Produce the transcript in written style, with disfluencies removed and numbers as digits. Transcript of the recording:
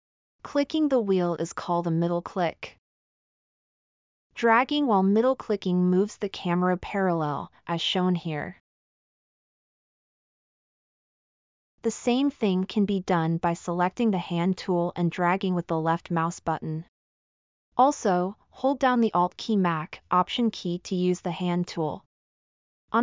Clicking the wheel is called a middle click. Dragging while middle clicking moves the camera parallel, as shown here. The same thing can be done by selecting the hand tool and dragging with the left mouse button. Also, hold down the Alt key Mac Option key to use the hand tool.